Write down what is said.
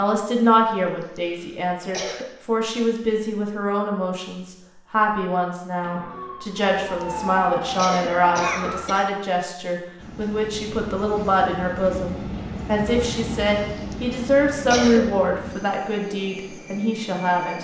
Alice did not hear what Daisy answered, for she was busy with her own emotions, happy ones now, to judge from the smile that shone in her eyes and the decided gesture with which she put the little bud in her bosom, as if she said, "He deserves some reward for that good deed, and he shall have it."